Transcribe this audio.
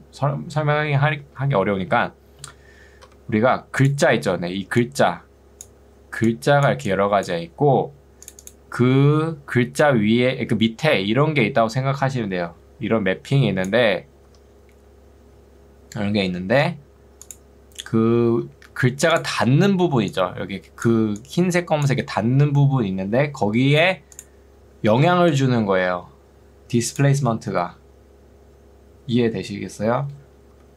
설명하기 어려우니까 우리가 글자 있죠. 네, 이 글자가 이렇게 여러 가지가 있고 그 글자 위에 그 밑에 이런 게 있다고 생각하시면 돼요. 이런 매핑이 있는데 이런 게 있는데 그 글자가 닿는 부분 있죠. 여기 그 흰색 검은색에 닿는 부분이 있는데 거기에 영향을 주는 거예요. 디스플레이스먼트가. 이해되시겠어요?